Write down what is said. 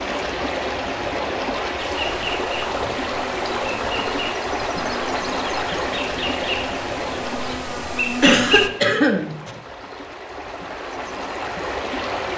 (no speech)